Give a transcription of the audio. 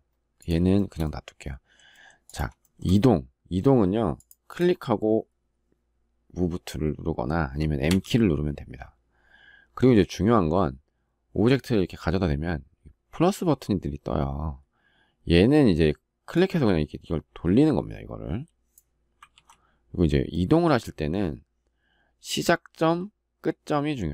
얘는 그냥 놔둘게요. 자, 이동은요, 클릭하고 Move 툴을 누르거나 아니면 M키를 누르면 됩니다. 그리고 이제 중요한 건 오브젝트를 이렇게 가져다 대면 플러스 버튼들이 떠요. 얘는 이제 클릭해서 그냥 이렇게 이걸 돌리는 겁니다. 이거를. 그리고 이제 이동을 하실 때는 시작점, 끝점이 중요해요.